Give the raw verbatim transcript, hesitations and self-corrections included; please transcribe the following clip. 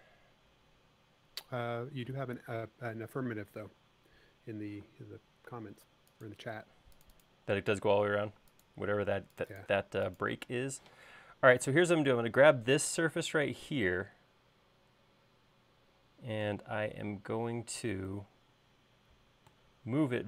Uh, you do have an, uh, an affirmative, though, in the, in the comments or in the chat. That it does go all the way around, whatever that that, yeah. that uh, break is. All right, so here's what I'm doing. I'm going to grab this surface right here, and I am going to move it